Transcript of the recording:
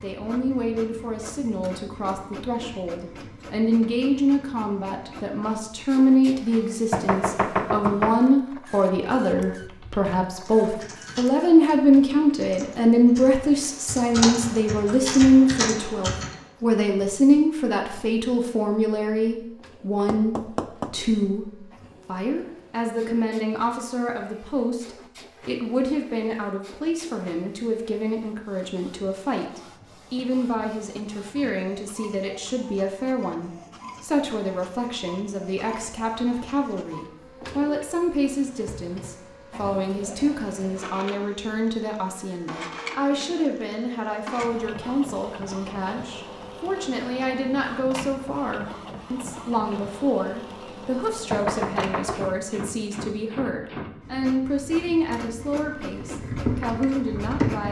They only waited for a signal to cross the threshold and engage in a combat that must terminate the existence of one or the other, perhaps both. 11 had been counted, and in breathless silence they were listening for the 12th. Were they listening for that fatal formulary, 1, 2, fire? As the commanding officer of the post, it would have been out of place for him to have given encouragement to a fight, even by his interfering to see that it should be a fair one. Such were the reflections of the ex-captain of cavalry, while at some paces distance, following his 2 cousins on their return to the hacienda. I should have been had I followed your counsel, Cousin Cash. Fortunately, I did not go so far. Long before, the hoof-strokes of Henry's horse had ceased to be heard, and proceeding at a slower pace, Calhoun did not ride